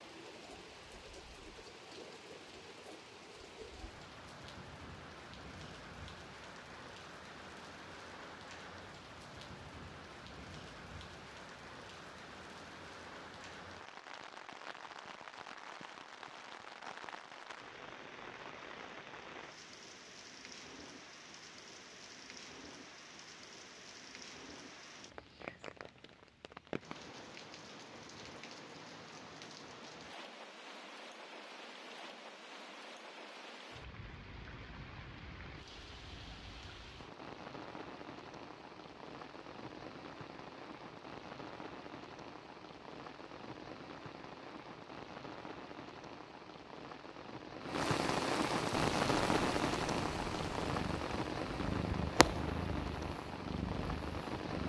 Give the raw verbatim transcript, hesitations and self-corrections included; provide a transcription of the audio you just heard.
(no speech)